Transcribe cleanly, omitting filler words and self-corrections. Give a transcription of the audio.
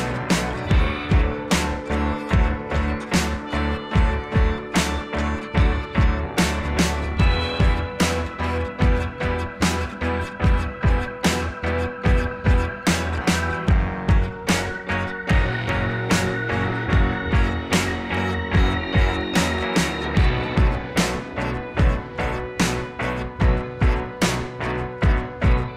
(no speech)